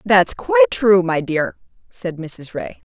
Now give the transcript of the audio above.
"That's quite true, my dear," said Mrs. Ray.